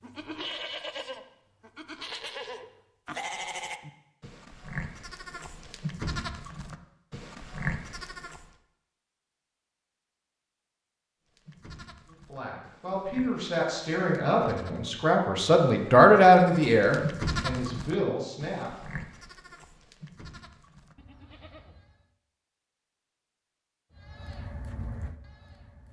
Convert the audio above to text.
While Peter sat staring up at him, Scrapper suddenly darted out into the air, and his bill snapped.